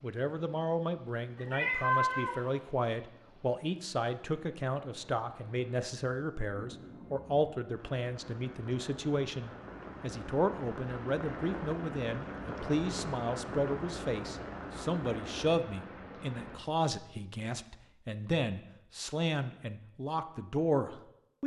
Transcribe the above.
Whatever the morrow might bring, the night promised to be fairly quiet, while each side took account of stock and made necessary repairs, or altered their plans to meet the new situation. As he tore it open and read the brief note within, a pleased smile spread over his face. "Somebody shoved me in that closet," he gasped, and then slammed and locked the door.